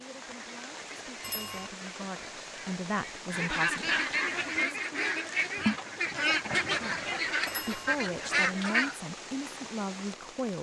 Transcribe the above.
And that was impossible. Before which that immense and innocent love recoiled.